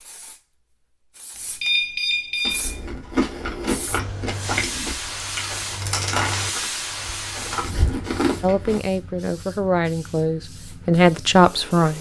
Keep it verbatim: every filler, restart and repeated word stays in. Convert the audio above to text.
Developing apron over her riding clothes and had the chops frying.